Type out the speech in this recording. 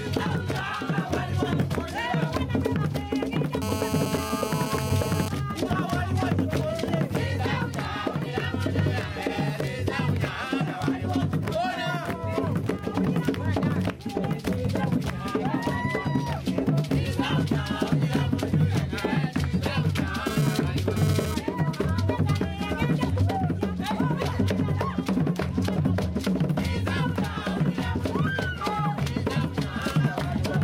(no speech)